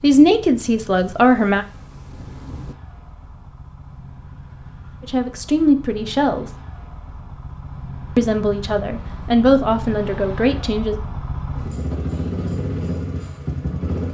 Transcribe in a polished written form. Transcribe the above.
These naked sea slugs are hermaphrodites, which have extremely pretty shells, resemble each other, and both often undergo great changes